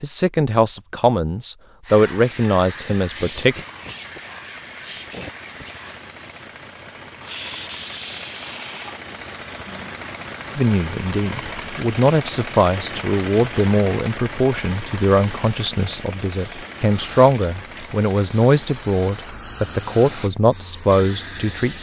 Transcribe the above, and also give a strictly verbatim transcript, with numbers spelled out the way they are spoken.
His second House of Commons, though it recognised him as protector revenue, indeed, would not have sufficed to reward them all in proportion to their unconsciousness of desert, came stronger when it was noised abroad that the court was not disposed to treat